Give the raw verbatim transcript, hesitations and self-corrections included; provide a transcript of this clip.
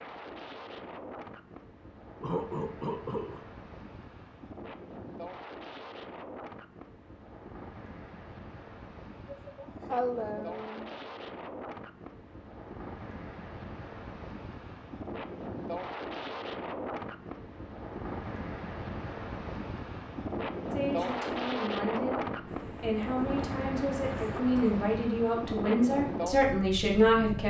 Hello. Stage your tour in London? And how many times was it that Queen invited you out to Windsor? Certainly should not have kept